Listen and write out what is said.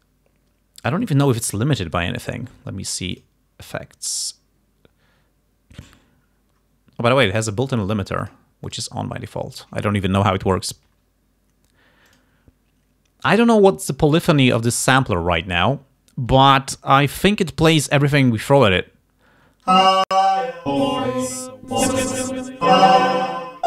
I don't even know if it's limited by anything. Let me see. Effects. Oh, by the way, it has a built-in limiter, which is on by default. I don't even know how it works. I don't know what's the polyphony of this sampler right now, but I think it plays everything we throw at it.